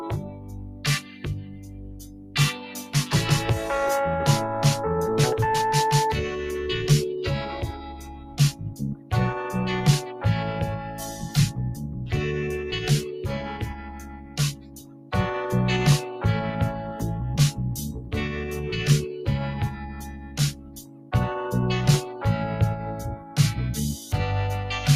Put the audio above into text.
(no speech)